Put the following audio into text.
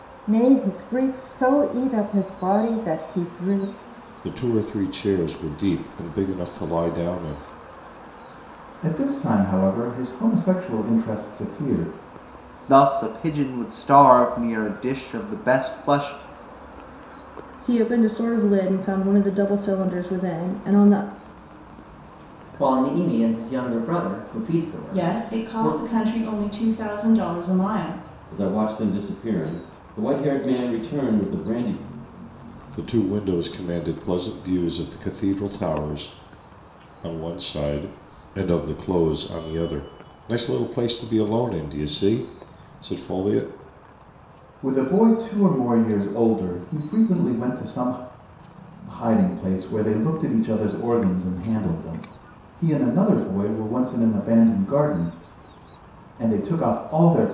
Nay, his grief so eat up his body that he grew. The 2 or 3 chairs were deep and big enough to lie down in. At this time, however, his homosexual interests appeared. Thus a pigeon would starve near a dish of the best flesh. He opened a sort of lid and found one of the double cylinders within, and on the... While Naimi and his younger brother, who feeds the worms... Yet it cost the country only $2,000 a mile. As I watched them disappearing, the white-haired man returned with the brandy. The 2 windows commanded pleasant views of the cathedral towers on one side and of the close on the other. Nice little place to be alone in, do you see? Said Folliot. With a boy 2 or more years older, he frequently went to some hiding place where they looked at each other's organs and handled them. He and another boy were once in an abandoned garden, and they took off all their